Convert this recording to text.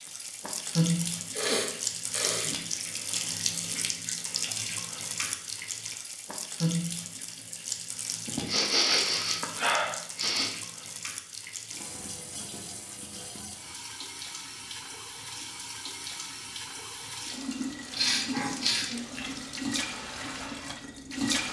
(no speech)